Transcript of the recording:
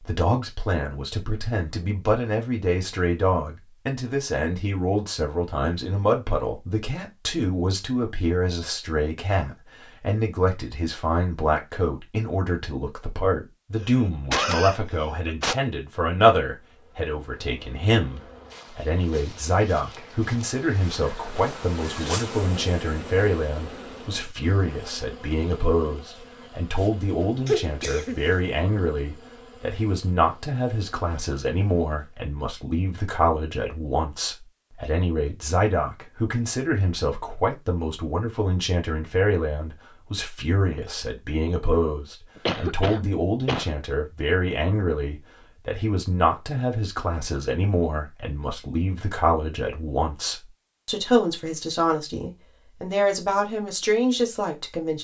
The dog's plan was to pretend to be but an everyday stray dog, and to this end he rolled several times in a mud puddle. The cat, too, was to appear as a stray cat, and neglected his fine black coat in order to look the part. The doom which Malefico had intended for another had overtaken him. At any rate, Zidoc, who considered himself quite the most wonderful enchanter in Fairyland, was furious at being opposed, and told the old enchanter very angrily that he was not to have his classes any more, and must leave the college at once. At any rate, Zidoc, who considered himself quite the most wonderful enchanter in Fairyland, was furious at being opposed, and told the old enchanter very angrily that he was not to have his classes any more, and must leave the college at once. Atones for his dishonesty, and there is about him a strange dislike to convention.